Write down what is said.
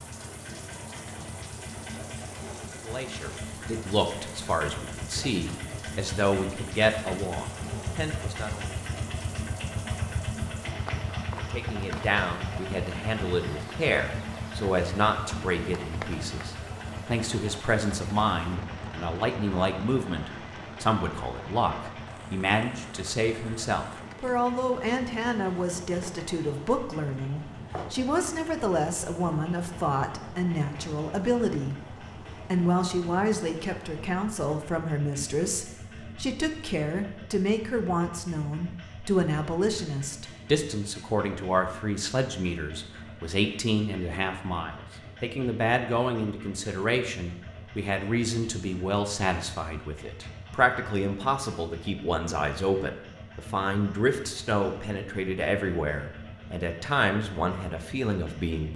Glacier. It looked, as far as we could see, as though we could get along. The tent was not only taking it down, we had to handle it with care so as not to break it in pieces. Thanks to his presence of mind and a lightning-like movement, some would call it luck, he managed to save himself. For although Aunt Hannah was destitute of book learning, she was nevertheless a woman of thought and natural ability. And while she wisely kept her counsel from her mistress, she took care to make her wants known to an abolitionist. Distance, according to our 3 sledge meters, was 18.5 miles. Taking the bad going into consideration, we had reason to be well satisfied with it. Practically impossible to keep one's eyes open. The fine drift snow penetrated everywhere, and at times one had a feeling of being